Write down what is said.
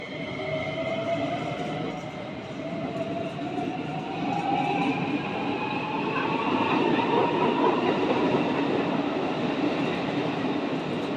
(no speech)